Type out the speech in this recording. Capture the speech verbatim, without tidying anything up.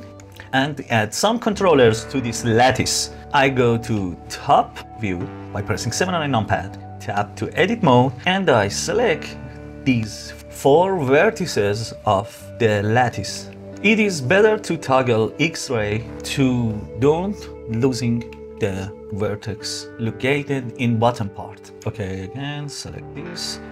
And to add some controllers to this lattice, I go to top view by pressing seven on a numpad, tap to edit mode, and I select these four vertices of the lattice. It is better to toggle X-ray to don't losing the vertex located in bottom part. Okay, again, select this.